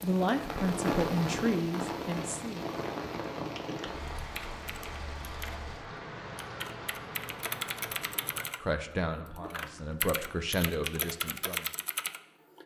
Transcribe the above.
The life principle in trees and sea. Crashed down upon us, an abrupt crescendo of the distant drum.